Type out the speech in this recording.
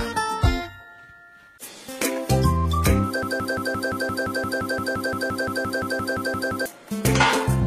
(no speech)